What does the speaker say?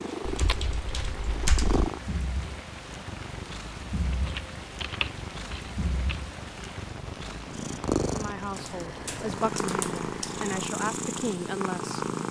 My household is Buckingham, and I shall ask the king unless...